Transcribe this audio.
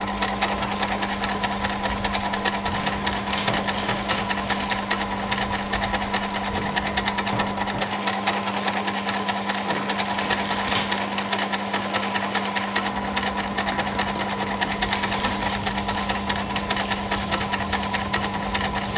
(no speech)